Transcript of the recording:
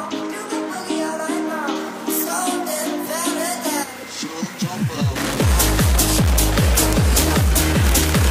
(no speech)